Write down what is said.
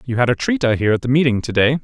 You had a treat, I hear, at the meeting today.